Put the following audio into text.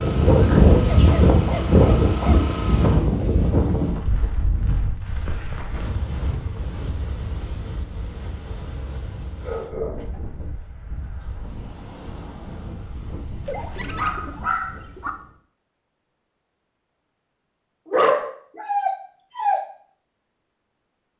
(no speech)